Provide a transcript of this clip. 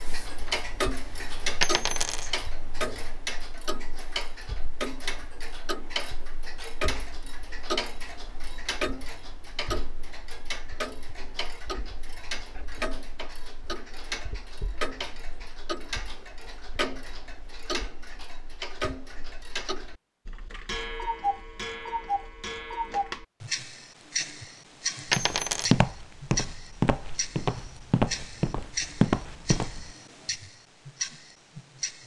(no speech)